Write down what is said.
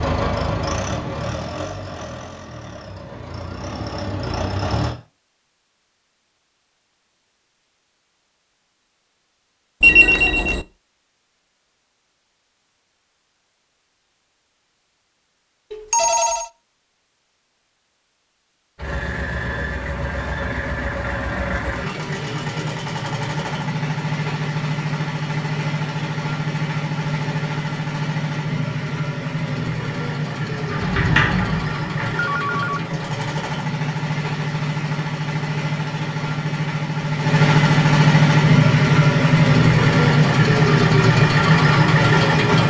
(no speech)